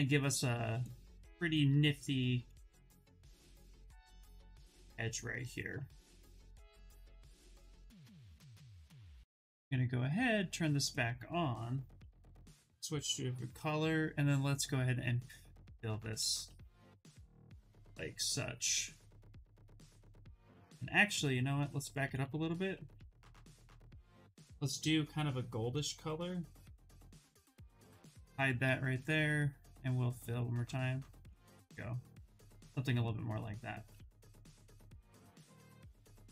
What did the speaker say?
and give us a pretty nifty edge right here. I'm going to go ahead, turn this back on, switch to a color, and then let's go ahead and fill this like such. And actually, you know what? Let's back it up a little bit. Let's do kind of a goldish color. Hide that right there, and we'll fill one more time. Go. Something a little bit more like that.